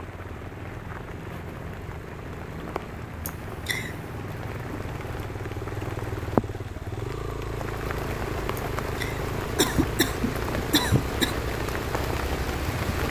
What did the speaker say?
(no speech)